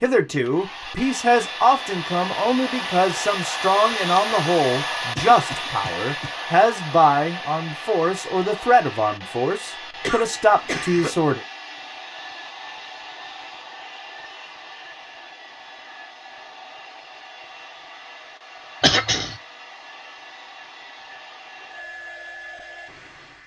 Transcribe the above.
Hitherto, peace has often come only because some strong and on the whole just power has, by armed force or the threat of armed force, put a stop to sorting.